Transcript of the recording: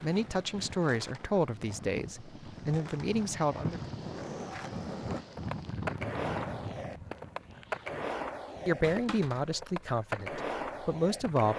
Many touching stories are told of these days, and in the meetings held under you're bearing be modestly confident, but most of all,